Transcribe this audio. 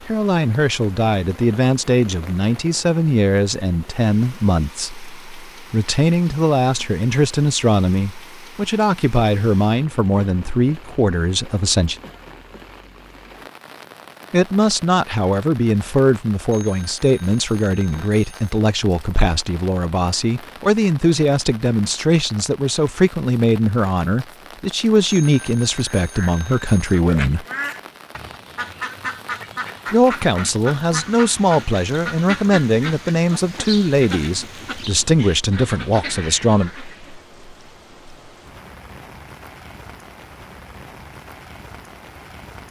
Caroline Herschel died at the advanced age of 97 years and 10 months, retaining to the last her interest in astronomy, which had occupied her mind for more than 3/4 of a century. It must not, however, be inferred from the foregoing statements regarding the great intellectual capacity of Laura Bassi, or the enthusiastic demonstrations that were so frequently made in her honor, that she was unique in this respect among her countrywomen. Your Council has no small pleasure in recommending that the names of 2 ladies, distinguished in different walks of astronomy,